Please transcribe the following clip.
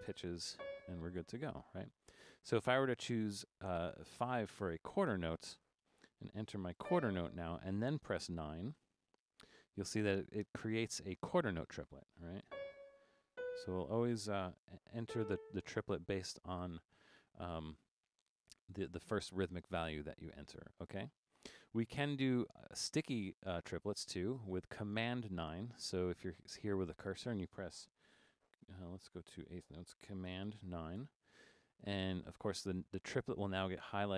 pitches, and we're good to go, right? So if I were to choose 5 for a quarter note and enter my quarter note now and then press 9, you'll see that it creates a quarter note triplet, right? So we'll always enter the triplet based on the first rhythmic value that you enter, okay? We can do sticky triplets too with Command 9. So if you're here with a cursor and you press, let's go to 8th notes, Command 9. And of course the triplet will now get highlighted